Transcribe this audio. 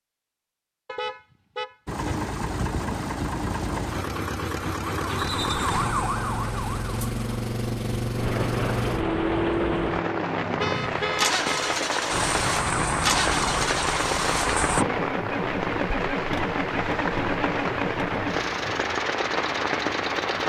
(no speech)